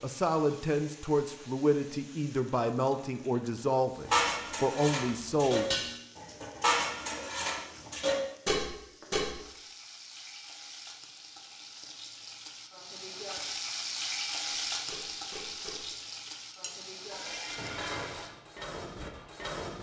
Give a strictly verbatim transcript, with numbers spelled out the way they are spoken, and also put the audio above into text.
A solid tends towards fluidity either by melting or dissolving, but only solely.